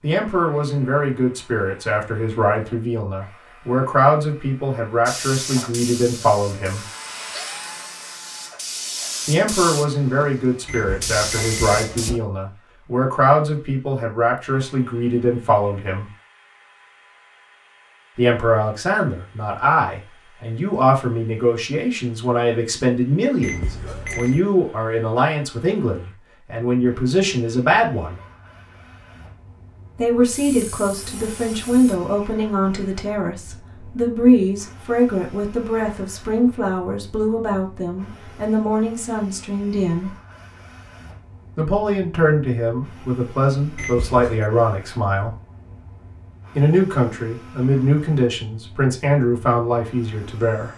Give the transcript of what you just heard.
The emperor was in very good spirits after his ride through Vilna, where crowds of people had rapturously greeted and followed him. The emperor was in very good spirits after his ride through Vilna, where crowds of people had rapturously greeted and followed him. The Emperor Alexander, not I, and you offer me negotiations when I have expended millions, when you are in alliance with England, and when your position is a bad one. They were seated close to the French window opening onto the terrace. The breeze, fragrant with the breath of spring flowers, blew about them, and the morning sun streamed in. Napoleon turned to him with a pleasant, though slightly ironic smile. In a new country, amid new conditions, Prince Andrew found life easier to bear.